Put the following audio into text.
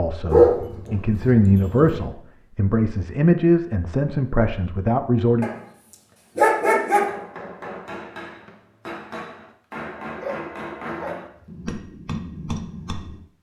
Also, in considering the universal, embraces images and sense impressions without resorting